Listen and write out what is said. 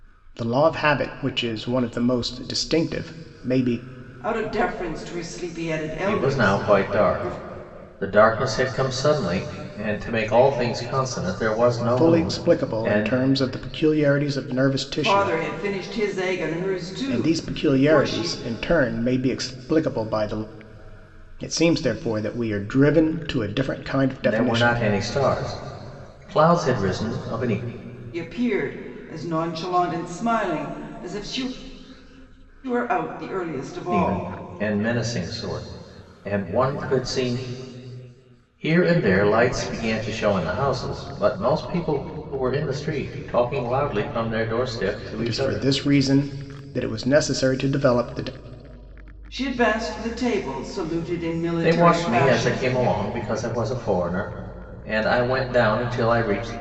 The law of habit, which is one of the most distinctive, may be out of deference to his sleepy-headed elders. It was now quite dark. The darkness had come suddenly, and to make all things consonant there was no fully explicable in terms of the peculiarities of nervous tissue. Father had finished his egg and hers too. And these peculiarities, in turn, may be explicable by the... It seems, therefore, that we are driven to a different kind of definition. There were not any stars. Clouds had risen of an evening. He appeared as nonchalant and smiling, as if she were out the earliest of all. And menacing sort. And one could see... Here and there lights began to show in the houses, but most people who were in the street talking loudly from their doorstep to each other. It is for this reason that it was necessary to develop the... She advanced to the table, saluted in military fashion. They watched me as I came along because I was a foreigner, and I went down until I reached